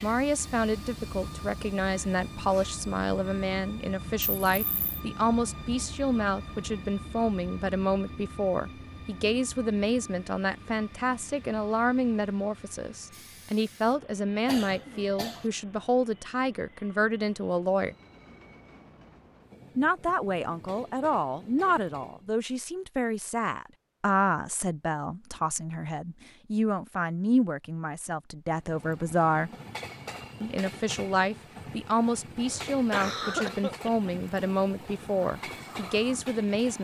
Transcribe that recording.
Marius found it difficult to recognize in that polished smile of a man in official life the almost bestial mouth which had been foaming but a moment before. He gazed with amazement on that fantastic and alarming metamorphosis, and he felt as a man might feel who should behold a tiger converted into a lawyer. "Not that way, uncle, at all. Not at all, though she seemed very sad." "Ah," said Belle, tossing her head, "you won't find me working myself to death over a bazaar." In official life, the almost bestial mouth which had been foaming but a moment before. He gazed with amazement